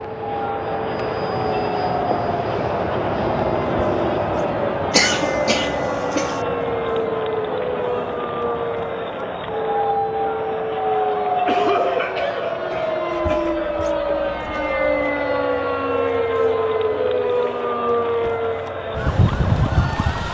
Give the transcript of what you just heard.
(no speech)